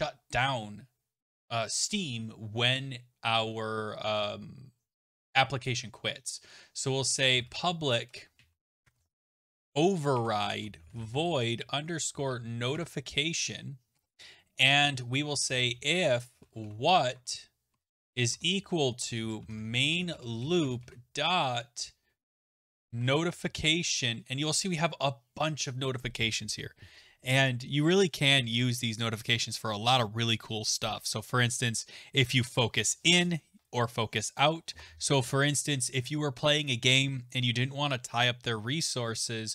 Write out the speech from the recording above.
shut down Steam when our application quits. So we'll say public override void _ notification, and we will say if what is equal to main loop dot notification, and you'll see we have a bunch of notifications here, and you really can use these notifications for a lot of really cool stuff. So for instance, if you focus in or focus out. So for instance, if you were playing a game and you didn't want to tie up their resources